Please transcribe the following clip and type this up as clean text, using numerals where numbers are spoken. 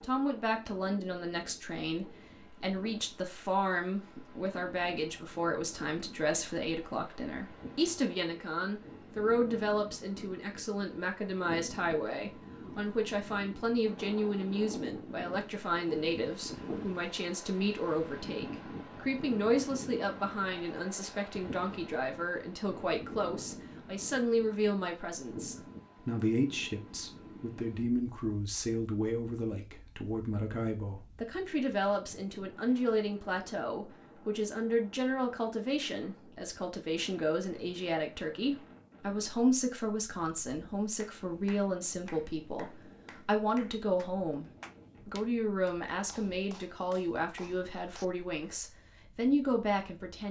Tom went back to London on the next train and reached the farm with our baggage before it was time to dress for the 8 o'clock dinner. East of Yennekan, the road develops into an excellent macadamized highway, on which I find plenty of genuine amusement by electrifying the natives, whom I chance to meet or overtake. Creeping noiselessly up behind an unsuspecting donkey driver until quite close, I suddenly reveal my presence. Now the 8 ships, with their demon crews, sailed away over the lake toward Maracaibo. The country develops into an undulating plateau, which is under general cultivation, as cultivation goes in Asiatic Turkey. I was homesick for Wisconsin, homesick for real and simple people. I wanted to go home. Go to your room, ask a maid to call you after you have had 40 winks. Then you go back and pretend